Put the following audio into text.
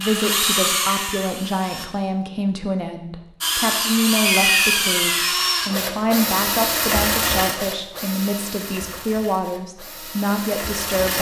visit to this opulent giant clam came to an end. Captain Nemo left the cave, and they climbed back up the bank of shellfish in the midst of these clear waters, not yet disturbed